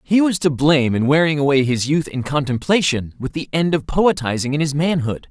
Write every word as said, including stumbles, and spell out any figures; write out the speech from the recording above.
He was to blame in wearing away his youth in contemplation with the end of poetizing in his manhood.